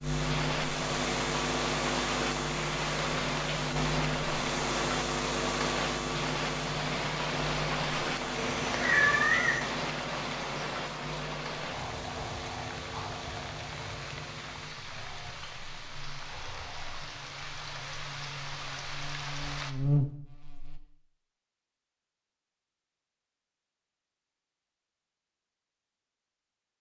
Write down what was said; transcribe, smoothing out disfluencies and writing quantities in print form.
(no speech)